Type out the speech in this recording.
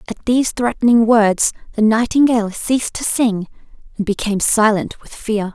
At these threatening words, the nightingale ceased to sing and became silent with fear.